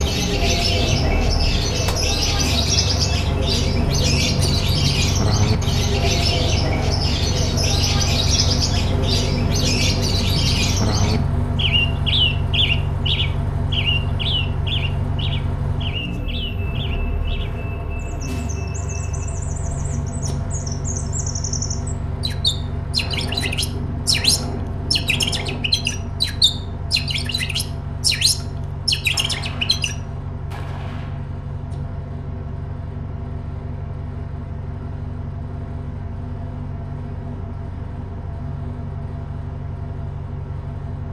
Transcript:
(no speech)